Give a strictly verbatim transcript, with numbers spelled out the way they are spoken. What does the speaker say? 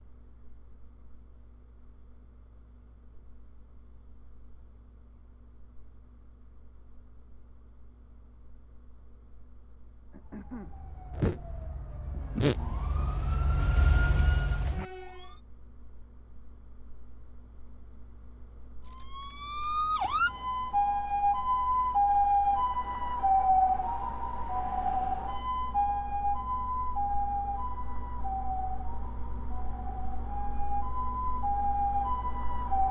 (no speech)